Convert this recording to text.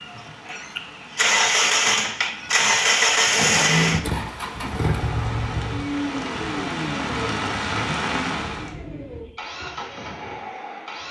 (no speech)